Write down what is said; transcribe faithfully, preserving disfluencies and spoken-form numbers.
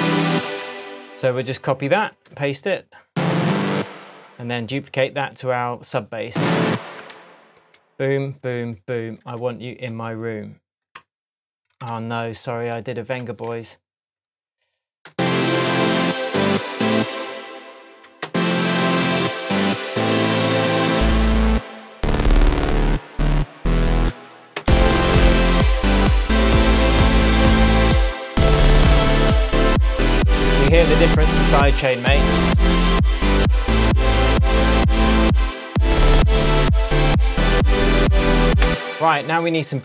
So we'll just copy that, paste it, and then duplicate that to our sub bass. Boom, boom, boom. I want you in my room. Oh no, sorry, I did a Vengaboys. You hear the difference in sidechain mates. Right, now we need some